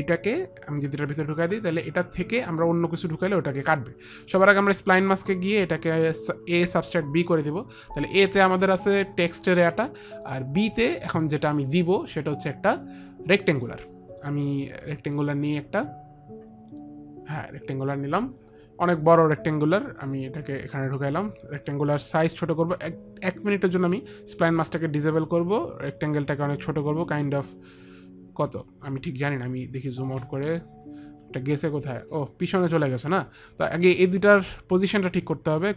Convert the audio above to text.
এটাকে আমি যদি এটার ভিতরে ঢুকাই দিই তাহলে এটা থেকে আমরা অন্য কিছু ঢুকাইলে ওটাকে কাটবে। সবার আগে আমরা স্প্লাইন মাস্কে গিয়ে এটাকে এ সাবস্ট্রাক্ট বি করে দিব। তাহলে এতে আমাদের আছে টেক্সটের এটা, আর বিতে এখন যেটা আমি দিব সেটা হচ্ছে একটা রেক্টেঙ্গুলার। আমি রেক্টেঙ্গুলার নিয়ে একটা রেক্টেঙ্গুলার নিলাম, অনেক বড় রেক্টেঙ্গুলার। আমি এটাকে এখানে ঢুকাইলাম, রেক্টেঙ্গুলার সাইজ ছোটো করবো। এক মিনিটের জন্য আমি স্প্লাইন মাস্কটাকে ডিসেবল করবো, রেক্টেঙ্গেলটাকে অনেক ছোটো করবো, কাইন্ড অফ কত আমি ঠিক জানি না, আমি দেখি জুম আউট করে। এটা গেছে কোথায়? ও পিছনে চলে গেছে না। তো আগে এই দুইটার পজিশনটা ঠিক করতে হবে।